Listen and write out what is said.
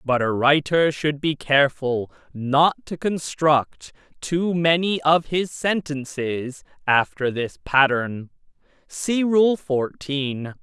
But a writer should be careful not to construct too many of his sentences after this pattern. See Rule 14.